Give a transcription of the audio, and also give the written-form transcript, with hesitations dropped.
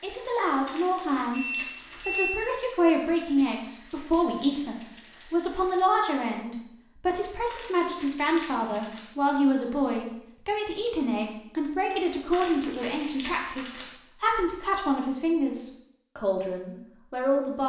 It is allowed on all hands that the primitive way of breaking eggs before we eat them was upon the larger end, but His present Majesty's grandfather, while he was a boy, going to eat an egg and breaking it according to the ancient practice, happened to cut one of his fingers. Cauldron, where all the